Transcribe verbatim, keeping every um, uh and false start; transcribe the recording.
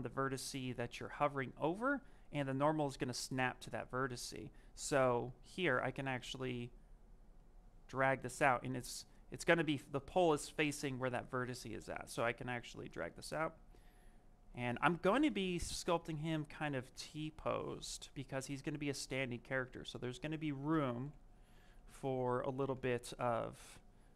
the vertice that you're hovering over, and the normal is going to snap to that vertice. So here I can actually drag this out, and it's it's going to be, the pole is facing where that vertice is at. So I can actually drag this out. And I'm going to be sculpting him kind of T-posed because he's going to be a standing character. So there's going to be room for a little bit of